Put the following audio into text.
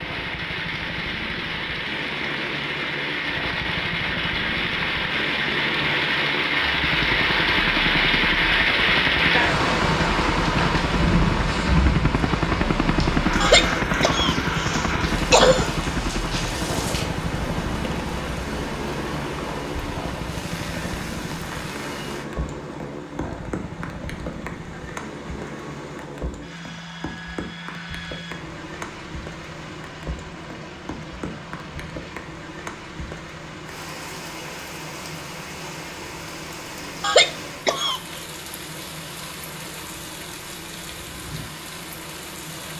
(no speech)